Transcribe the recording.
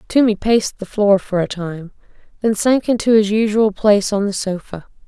Toomey paced the floor for a time, then sank into his usual place on the sofa.